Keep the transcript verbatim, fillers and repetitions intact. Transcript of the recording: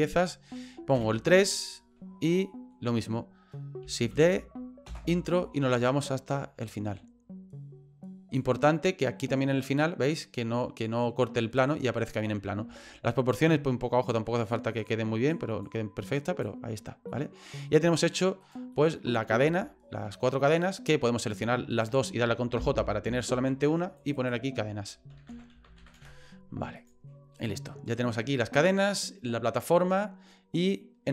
piezas, pongo el tres y lo mismo, Shift D, intro, y nos las llevamos hasta el final. Importante que aquí también en el final, ¿veis? Que no, que no corte el plano y aparezca bien en plano. Las proporciones, pues un poco abajo, tampoco hace falta que queden muy bien, pero queden perfectas, pero ahí está, ¿vale? Ya tenemos hecho, pues, la cadena, las cuatro cadenas, que podemos seleccionar las dos y darle a control J para tener solamente una y poner aquí cadenas. Vale, y listo. Ya tenemos aquí las cadenas, la plataforma y...